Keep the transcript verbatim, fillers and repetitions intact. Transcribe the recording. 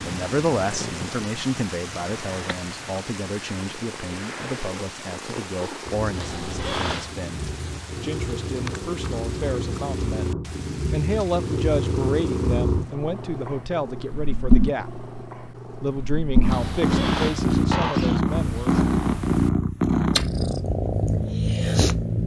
But nevertheless, the information conveyed by the telegrams altogether changed the opinion of the public as to the guilt or innocence of Miss Finn. Much interest in the personal affairs of mountain men, and Hale left the judge berating them and went to the hotel to get ready for the gap, little dreaming how fixed the faces of some of those men were.